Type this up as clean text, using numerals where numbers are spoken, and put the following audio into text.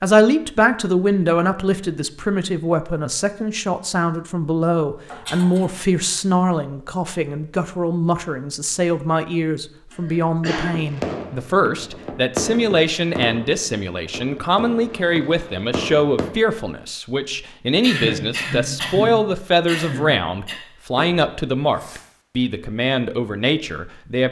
As I leaped back to the window and uplifted this primitive weapon, a second shot sounded from below, and more fierce snarling, coughing, and guttural mutterings assailed my ears from beyond the pane. The first, that simulation and dissimulation commonly carry with them a show of fearfulness, which, in any business, doth spoil the feathers of round, flying up to the mark, be the command over nature, they